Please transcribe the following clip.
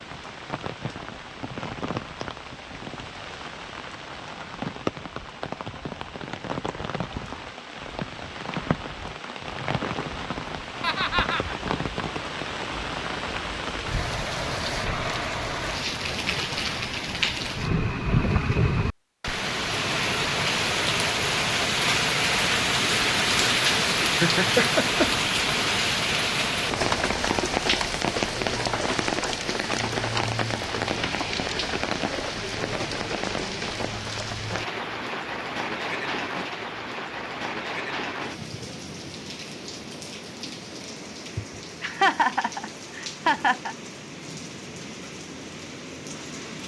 (no speech)